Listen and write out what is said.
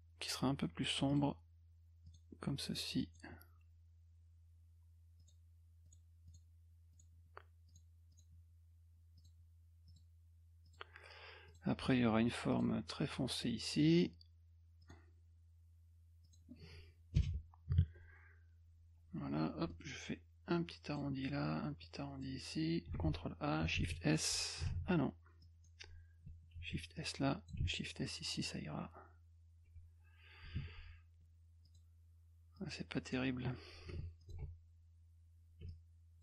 qui sera un peu plus sombre, comme ceci. Après il y aura une forme très foncée ici. Voilà, hop, je fais un petit arrondi là, un petit arrondi ici, CTRL A, SHIFT S, ah non, SHIFT S là, SHIFT S ici, ça ira. Ah, c'est pas terrible.